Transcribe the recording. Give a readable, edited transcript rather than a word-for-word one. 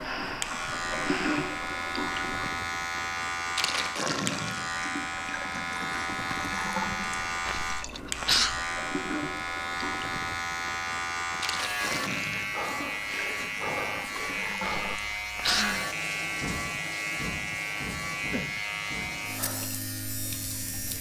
(no speech)